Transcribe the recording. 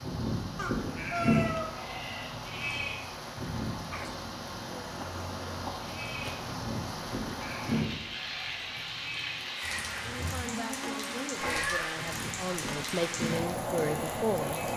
Making inquiry before.